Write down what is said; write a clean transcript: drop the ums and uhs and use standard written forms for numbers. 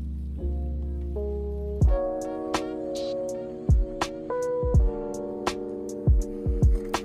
(no speech)